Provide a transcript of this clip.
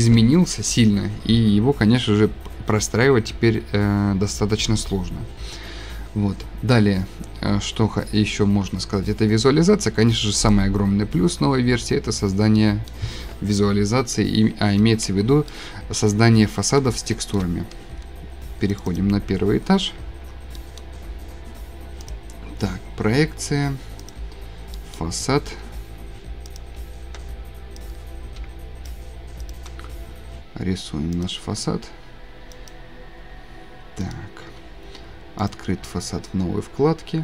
изменился сильно, и его, конечно же, простраивать теперь достаточно сложно. Вот. Далее, что еще можно сказать, это визуализация. Конечно же, самый огромный плюс новой версии — это создание визуализации, имеется в виду создание фасадов с текстурами. Переходим на первый этаж. Так, проекция, фасад. Рисуем наш фасад. Так. Открыть фасад в новой вкладке.